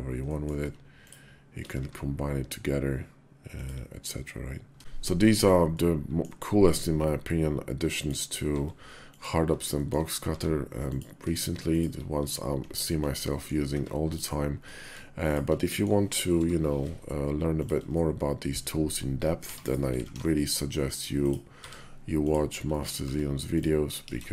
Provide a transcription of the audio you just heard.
whatever you want with it. You can combine it together, etc. Right? So these are the coolest, in my opinion, additions to Hardops and Boxcutter recently, the ones I see myself using all the time. But if you want to, you know, learn a bit more about these tools in depth, then I really suggest you watch Master Xion's videos, because